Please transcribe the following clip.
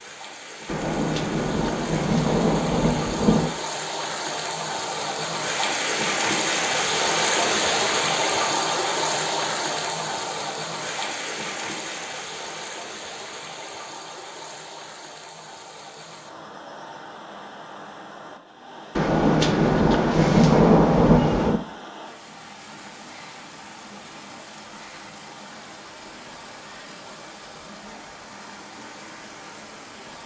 (no speech)